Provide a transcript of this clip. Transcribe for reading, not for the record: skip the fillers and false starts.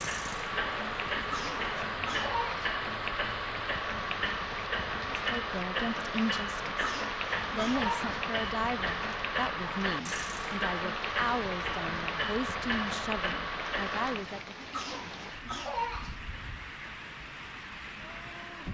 They go against injustice. Then they sent for a diver. That was me. And I worked hours down there, hoisting and shoveling, like I was at the...